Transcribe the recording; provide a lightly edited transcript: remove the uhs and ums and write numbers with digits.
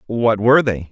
What were they?